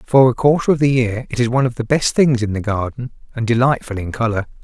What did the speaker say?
For a quarter of the year it is one of the best things in the garden and delightful in colour.